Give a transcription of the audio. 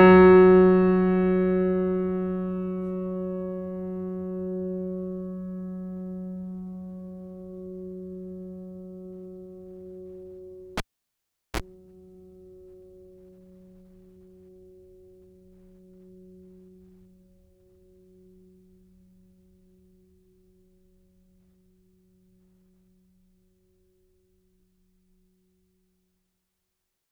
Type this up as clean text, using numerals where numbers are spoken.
(no speech)